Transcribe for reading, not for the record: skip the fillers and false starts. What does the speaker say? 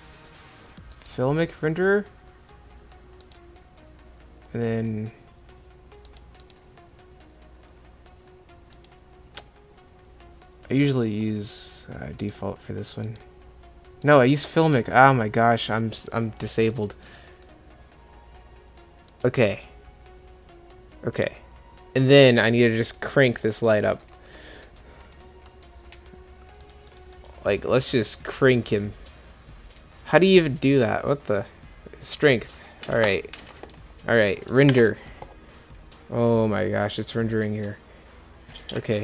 filmic renderer, and then I usually use default for this one. No, I use filmic. Oh my gosh, I'm disabled. Okay. Okay. And then I need to just crank this light up. Like, let's just crank him. How do you even do that? What the? Strength. Alright. Alright, render. Oh my gosh, it's rendering here. Okay.